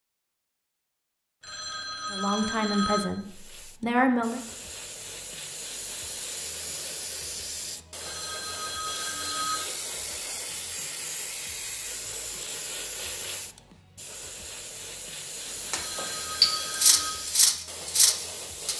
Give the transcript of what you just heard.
A long time in prison. There are moments.